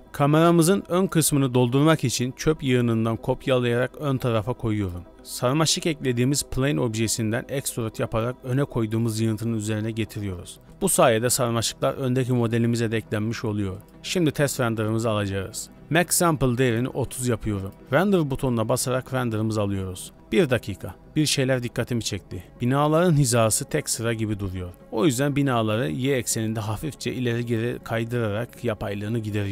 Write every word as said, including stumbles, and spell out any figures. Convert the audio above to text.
Kameramızın ön kısmını doldurmak için çöp yığınından kopyalayarak ön tarafa koyuyorum. Sarmaşık eklediğimiz plane objesinden extrude yaparak öne koyduğumuz yığıntının üzerine getiriyoruz. Bu sayede sarmaşıklar öndeki modelimize de eklenmiş oluyor. Şimdi test renderımızı alacağız. Max Sample değerini otuz yapıyorum. Render butonuna basarak renderımızı alıyoruz. Bir dakika. Bir şeyler dikkatimi çekti. Binaların hizası tek sıra gibi duruyor. O yüzden binaları y ekseninde hafifçe ileri geri kaydırarak yapaylığını gideriyorum.